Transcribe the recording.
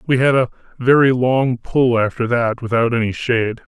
We had a very long pull after that without any shade.